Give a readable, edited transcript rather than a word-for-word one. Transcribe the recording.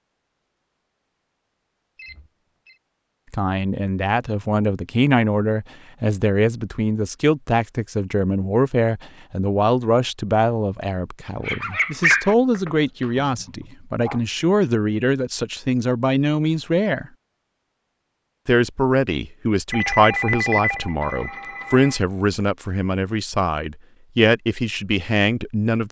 kind and that of one of the canine order, as there is between the skilled tactics of German warfare and the wild rush to battle of Arab cavalry. This is told as a great curiosity, but I can assure the reader that such things are by no means rare. There's Baretti, who is to be tried for his life tomorrow. Friends have risen up for him on every side, yet if he should be hanged, none of